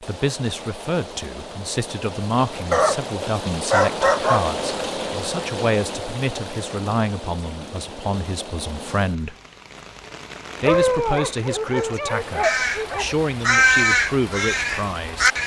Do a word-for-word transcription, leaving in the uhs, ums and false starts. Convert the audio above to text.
The business referred to consisted of the marking of several government-selected cards in such a way as to permit of his relying upon them as upon his bosom friend. Davis proposed to his crew to attack her, assuring them that she would prove a rich prize.